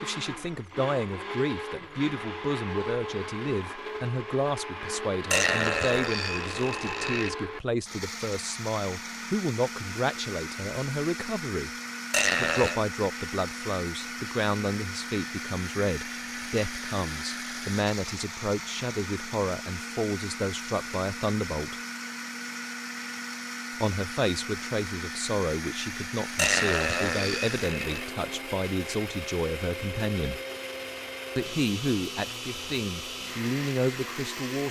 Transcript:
If she should think of dying of grief, that beautiful bosom would urge her to live, and her glass would persuade her, on the day when her exhausted tears give place to the first smile, who will not congratulate her on her recovery? But drop by drop the blood flows, the ground under his feet becomes red. Death comes. The man at his approach shudders with horror and falls as though struck by a thunderbolt. On her face were traces of sorrow which she could not conceal, although evidently touched by the exalted joy of her companion. But he who, at 15, leaning over the crystal